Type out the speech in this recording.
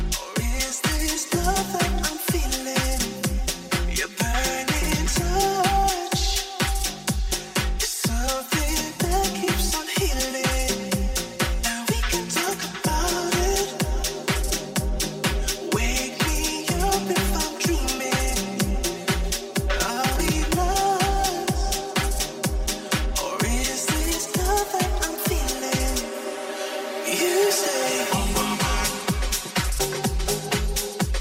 (no speech)